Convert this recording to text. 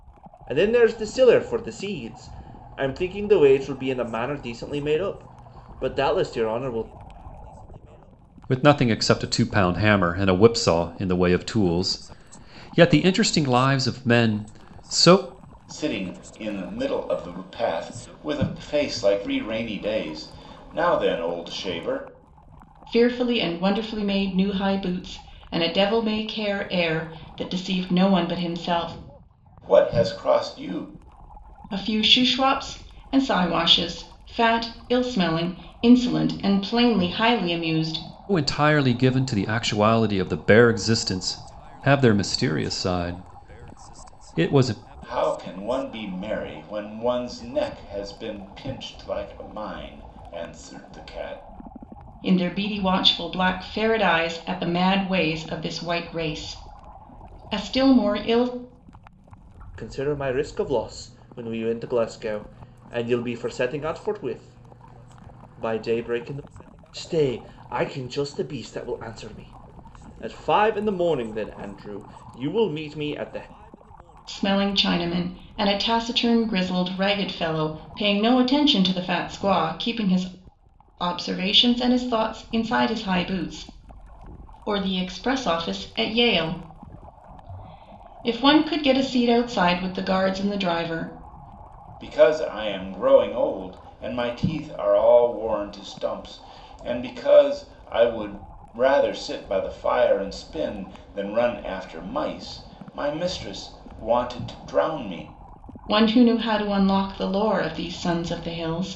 And then there's the cellar for the seeds. I'm thinking the wage will be in a manner decently made up, but doubtless your honour will... With nothing except a 2-pound hammer and a whipsaw in the way of tools. Yet the interesting lives of men, so... Sitting in the middle of the path, with a face like 3 rainy days. Now then, old shaver. Fearfully and wonderfully made new high boots, and a devil-may-care air that deceived no one but himself. What has crossed you? A few shoe-swaps and Siwashes, fat, ill-smelling, insolent, and plainly highly amused. Who, entirely given to the actuality of the bare existence, have their mysterious side. It was a... How can one be merry when one's neck has been pinched like a mine? Answered the cat. In their beady, watchful, black, ferret eyes at the mad ways of this white race. A still more ill... Consider my risk of loss when we went to Glasgow, and you'll be for setting out forthwith. By daybreak in the... Stay, I can just the beast that will answer me. At 5 in the morning then, Andrew, you will meet me at the... Smelling Chinaman, and a taciturn, grizzled, ragged fellow, paying no attention to the fat squaw, keeping his observations and his thoughts inside his high boots. Or the express office at Yale. If one could get a seat outside with the guards and the driver. Because I am growing old, and my teeth are all worn to stumps, and because I would rather sit by the fire and spin than run after mice, my mistress wanted to drown me. One who knew how to unlock the lore of these sons of the hills.